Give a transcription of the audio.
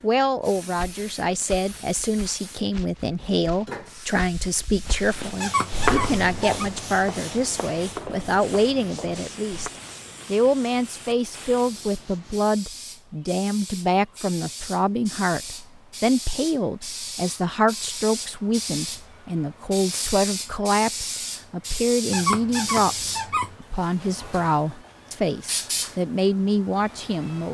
"Well, Old Rogers," I said, as soon as he came within hail, trying to speak cheerfully, "you cannot get much farther this way without waiting a bit at least." The old man's face filled with the blood dammed back from the throbbing heart, then paled as the heart strokes weakened and the cold sweat of collapse appeared in beady drops upon his brow, face that made me watch him